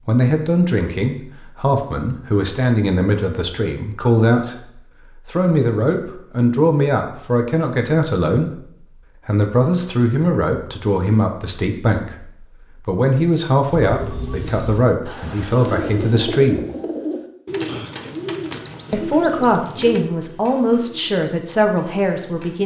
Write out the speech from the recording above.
When they had done drinking, Halfman, who was standing in the middle of the stream, called out, "Throw me the rope, and draw me up, for I cannot get out alone." And the brothers threw him a rope to draw him up the steep bank. But when he was halfway up, they cut the rope, and he fell back into the stream. At 4 o'clock, Jane was almost sure that several hares were beginning